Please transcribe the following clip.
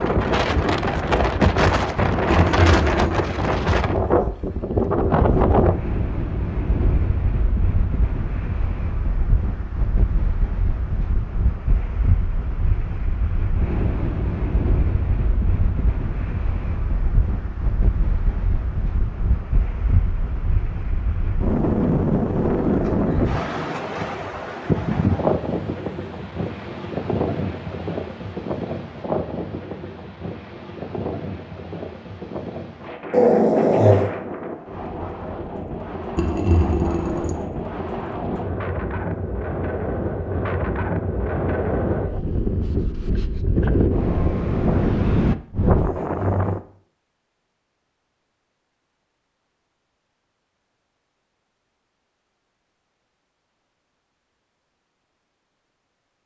Yeah.